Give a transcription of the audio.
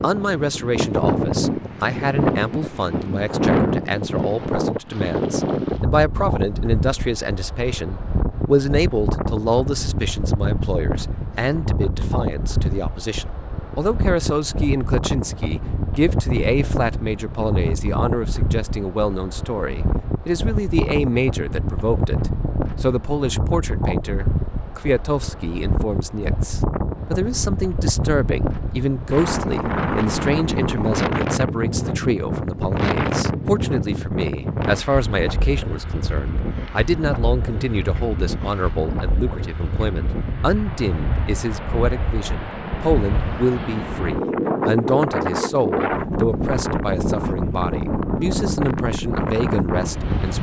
On my restoration to office, I had an ample fund in my exchequer to answer all present demands, and by a provident and industrious anticipation, was enabled to lull the suspicions of my employers and to bid defiance to the opposition. Although Karasowski and Klaczynski give to the A-flat major Polonaise the honor of suggesting a well-known story, it is really the A major that provoked it. So the Polish portrait painter Kwiatowski informs Niecks. But there is something disturbing, even ghostly, in the strange intermezzo that separates the trio from the Polonaise. Fortunately for me, as far as my education was concerned, I did not long continue to hold this honorable and lucrative employment. Undimmed is his poetic vision. Poland will be free. Undaunted his soul, though oppressed by a suffering body. Produces an impression of vague unrest and